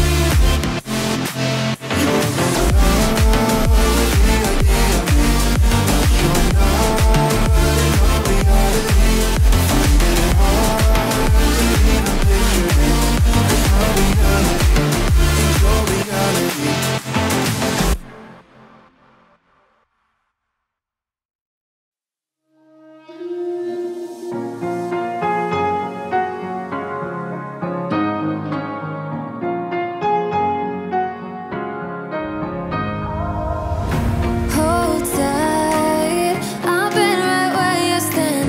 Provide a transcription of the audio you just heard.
(no speech)